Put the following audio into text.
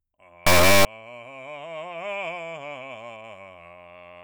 (no speech)